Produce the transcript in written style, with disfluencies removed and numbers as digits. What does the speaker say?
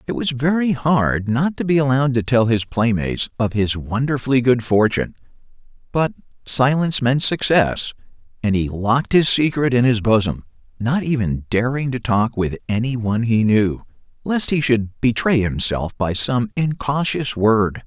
It was very hard not to be allowed to tell his playmates of his wonderfully good fortune. But silence meant success, and he locked his secret in his bosom, not even daring to talk with anyone he knew, lest he should betray himself by some incautious word.